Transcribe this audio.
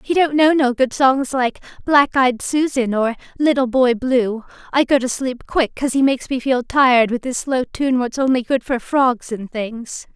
You don't know no good songs like Black-Eyed Susan or Little Boy Blue. I go to sleep quick 'cause he makes me feel tired with his slow tune what's only good for frogs and things.